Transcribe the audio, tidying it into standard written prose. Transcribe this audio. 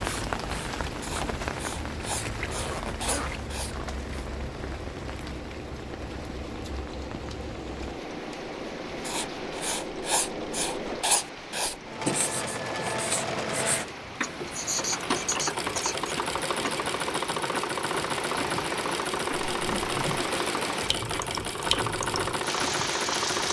(no speech)